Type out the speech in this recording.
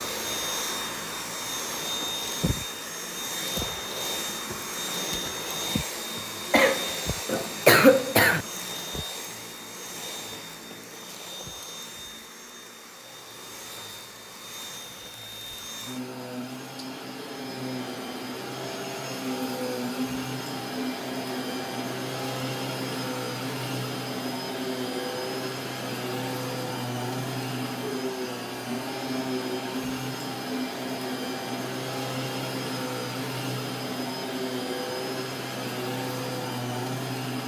(no speech)